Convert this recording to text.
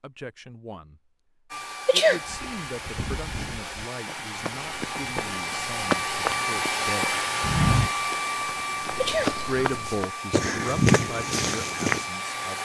Objection 1. It would seem that the production of light is not hidden in the sun for the first day. Great bulk is corrupted by the mere absence